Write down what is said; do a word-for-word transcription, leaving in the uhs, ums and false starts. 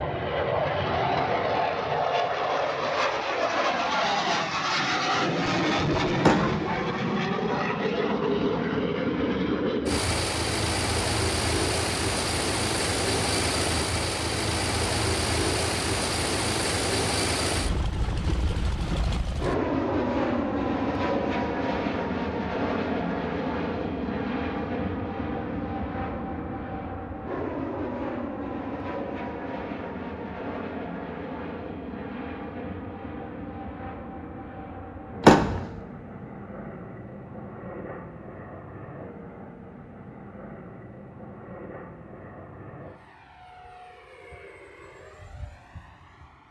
(no speech)